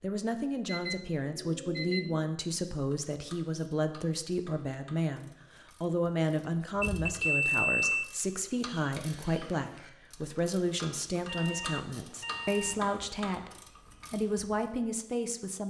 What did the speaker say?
There was nothing in John's appearance which would lead one to suppose that he was a bloodthirsty or bad man, although a man of uncommon muscular powers, 6 feet high and quite black, with resolution stamped on his countenance. A slouched hat, and he was wiping his face with some